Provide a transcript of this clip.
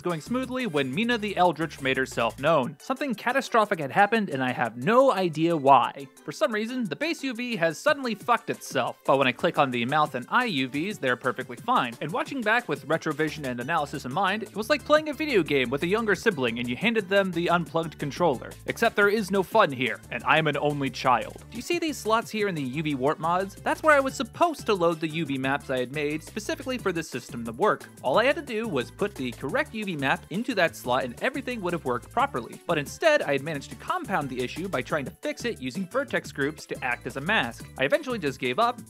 going smoothly when Mina the Eldritch made herself known. Something catastrophic had happened and I have no idea why. For some reason, the base UV has suddenly fucked itself, but when I click on the mouth and eye UVs, they're perfectly fine. And watching back with retrovision and analysis in mind, it was like playing a video game with a younger sibling and you handed them the unplugged controller. Except there is no fun here, and I'm an only child. Do you see these slots here in the UV warp mods? That's where I was supposed to load the UV maps I had made specifically for this system to work. All I had to do was put the correct UV map into that slot and everything would have worked properly. But instead, I had managed to compound the issue by trying to fix it using vertex groups to act as a mask. I eventually just gave up